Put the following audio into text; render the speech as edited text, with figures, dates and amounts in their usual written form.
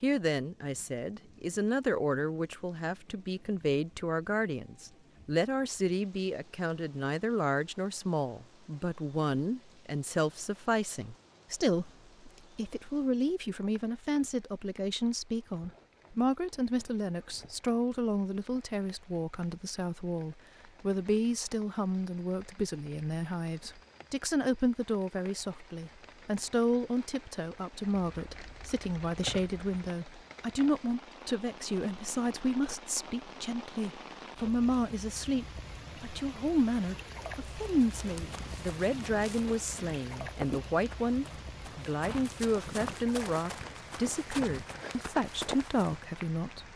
Here then, I said, is another order which will have to be conveyed to our guardians. Let our city be accounted neither large nor small, but one and self-sufficing. Still, if it will relieve you from even a fancied obligation, speak on. Margaret and Mr. Lennox strolled along the little terraced walk under the south wall, where the bees still hummed and worked busily in their hives. Dixon opened the door very softly, and stole on tiptoe up to Margaret, sitting by the shaded window. I do not want to vex you, and besides we must speak gently, for Mamma is asleep, but your whole manner offends me. The red dragon was slain, and the white one, gliding through a cleft in the rock, disappeared. You've thatched too dark, have you not?